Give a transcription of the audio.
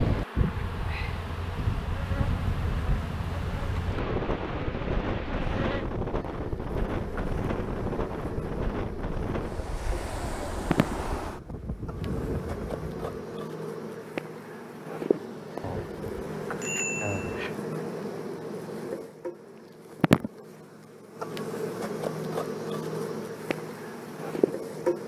(no speech)